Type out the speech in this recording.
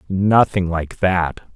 Nothing like that.